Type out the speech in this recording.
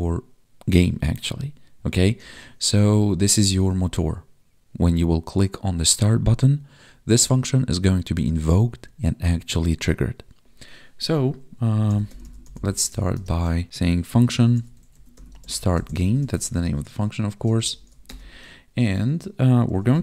your game actually. Okay, so this is your motor. When you will click on the start button, this function is going to be invoked and actually triggered. So let's start by saying function start game. That's the name of the function, of course. And we're going